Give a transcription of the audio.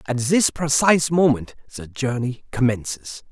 At this precise moment, the journey commences.